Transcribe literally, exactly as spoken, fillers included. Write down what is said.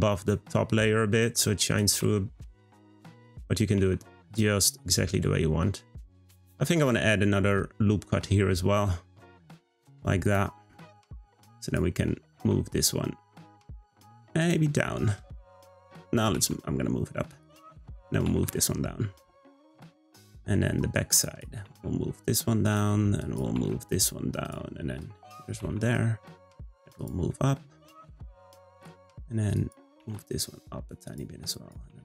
buff the top layer a bit so it shines through, but you can do it just exactly the way you want. I think I want to add another loop cut here as well, like that. So then we can move this one maybe down. Now let's, I'm gonna move it up. Then we'll move this one down. And then the back side, we'll move this one down, and we'll move this one down, and then there's one there. It will move up, and then move this one up a tiny bit as well.